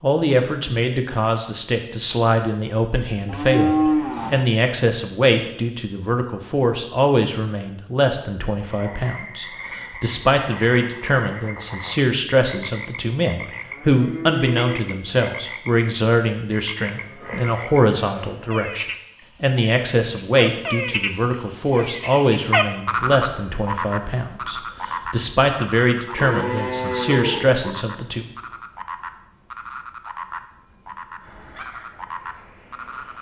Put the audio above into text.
All the efforts made to cause the stick to slide in the open hand failed, and the excess of weight due to the vertical force always remained less than 25 pounds, despite the very determined and sincere stresses of the two men, who, unbeknown to themselves, were exerting their strength in a horizontal direction. And the excess of weight due to the vertical force always remained less than 25 pounds, despite the very determined and sincere stresses of the two.